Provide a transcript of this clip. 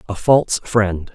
A false friend.